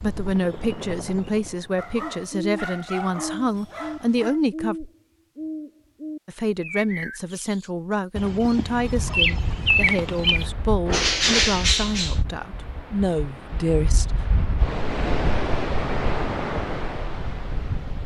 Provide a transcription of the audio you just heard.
But there were no pictures in places where pictures had evidently once hung, and the only cover the faded remnants of a central rug and a worn tiger skin, the head almost bald, and the glass eye knocked out. No, dearest.